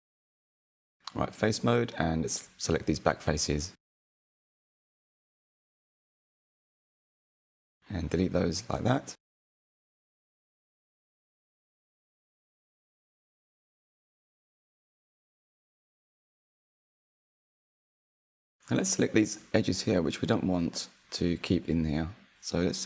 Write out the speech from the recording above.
Right, face mode, and let's select these back faces. And delete those like that. And let's select these edges here, which we don't want to keep in here. So let's